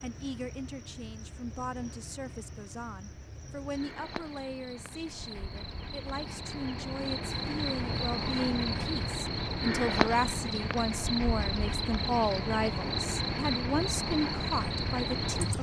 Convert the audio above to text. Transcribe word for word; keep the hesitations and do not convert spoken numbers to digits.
An eager interchange from bottom to surface goes on, for when the upper layer is satiated, it likes to enjoy its feeling of well-being and peace, until voracity once more makes them all rivals. Had once been caught by the tip of